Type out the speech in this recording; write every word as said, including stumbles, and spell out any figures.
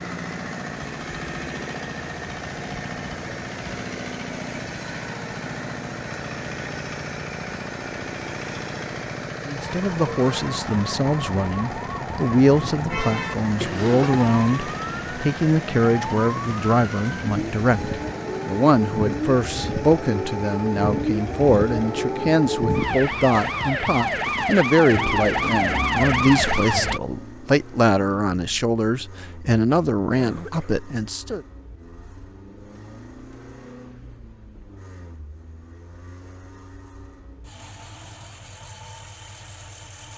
Instead of the horses themselves running, the wheels of the platforms whirled around, taking the carriage wherever the driver might direct. The one who had first spoken to them now came forward and shook hands with both Dot and Tot in a very polite manner. One of these placed a light ladder on his shoulders, and another ran up it and stood